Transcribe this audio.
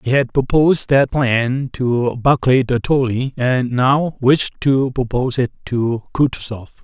He had proposed that plan to Barclay de Tolly and now wished to propose it to Kutuzov.